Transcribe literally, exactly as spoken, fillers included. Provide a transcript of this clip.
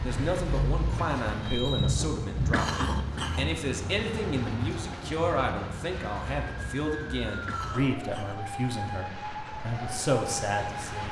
There's nothing but one quinine pill and a sodamint drop. And if there's anything in the music cure, I don't think I'll have it filled again. Grieved at my refusing her. And it was so sad to see.